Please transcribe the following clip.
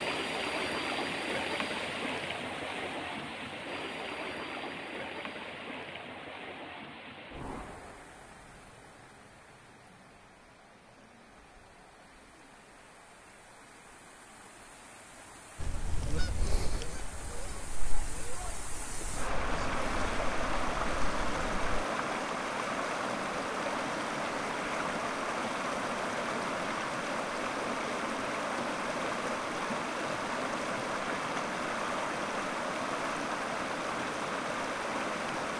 (no speech)